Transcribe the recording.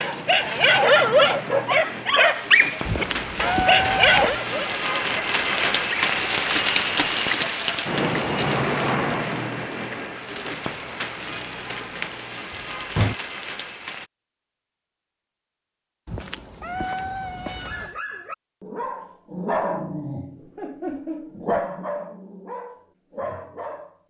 (no speech)